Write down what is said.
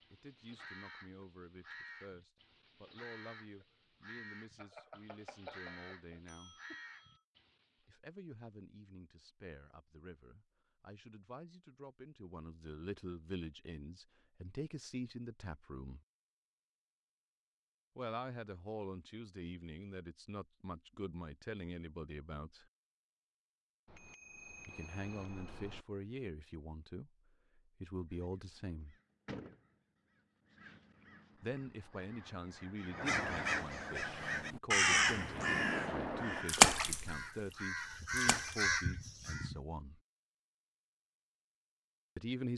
It did used to knock me over a bit at first, but Lord love you, me and the missus, we listen to him all day now. If ever you have an evening to spare up the river, I should advise you to drop into one of the little village inns and take a seat in the tap room. Well, I had a haul on Tuesday evening that it's not much good my telling anybody about. You can hang on and fish for a year if you want to. It will be all the same. Then, if by any chance he really did catch one fish, he called it 20, where 2 fish would count 30, 3, 40, and so on. But even his